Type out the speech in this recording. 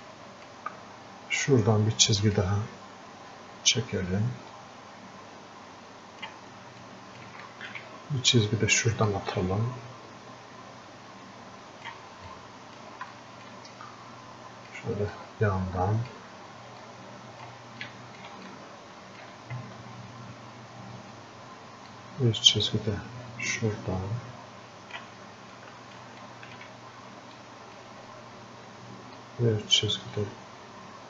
Şuradan bir çizgi daha çekelim. Bir çizgi de şuradan atalım. Şöyle yandan. Bir çizgi de şuradan. Bir çizgi de